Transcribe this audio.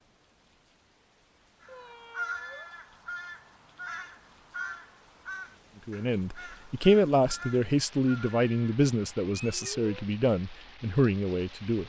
To an end, it came at last to their hastily dividing the business that was necessary to be done, and hurrying away to do it.